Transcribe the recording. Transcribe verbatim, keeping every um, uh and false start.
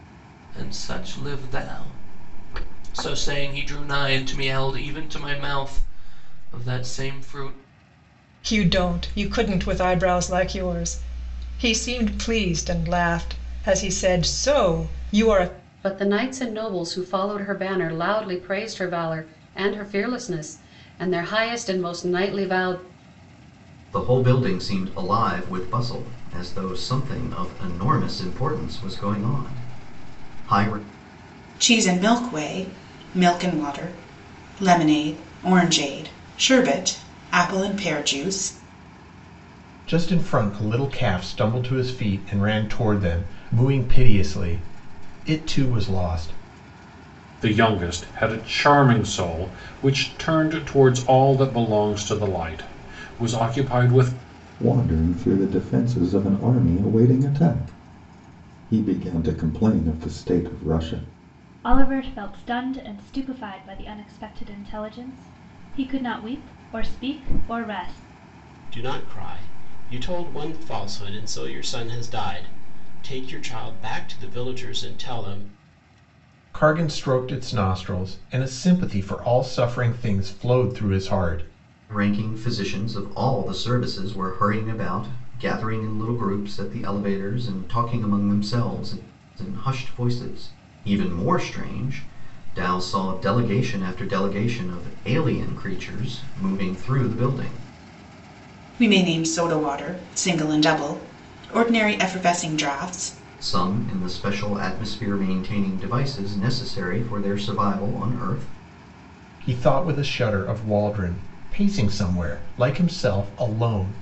and such live thou. So saying, he drew nigh, and to me held, even to my mouth, of that same fruit. You don't. You couldn't with eyebrows like yours. He seemed pleased and laughed, as he said, So, you are a... But the knights and nobles who followed her banner loudly praised her valor and her fearlessness, and their highest and most knightly vowed... The whole building seemed alive with bustle, as though something of enormous importance was going on. High... Cheese and milk whey, milk and water, lemonade, orangeade, sherbet, apple and pear juice. Just in front, a little calf stumbled to his feet and ran toward them, mooing piteously. It too was lost. The youngest had a charming soul, which turned towards all that belongs to the light, was occupied with wandering through the defenses of an army awaiting attack. He began to complain of the state of Russia. Oliver felt stunned and stupefied by the unexpected intelligence. He could not weep, or speak, or rest. Do not cry. You told one falsehood, and so your son has died. Take your child back to the villagers and tell them. Cargan stroked its nostrils, and a sympathy for all suffering things flowed through his heart. Ranking physicians of all the services were hurrying about, gathering in little groups at the elevators and talking among themselves in hushed voices. Even more strange, Dal saw delegation after delegation of alien creatures moving through the building. We may name soda water, single and double, ordinary effervescing draughts, some in the special atmosphere-maintaining devices necessary for their survival on Earth. He thought with a shudder of Waldron, pacing somewhere, like himself, alone,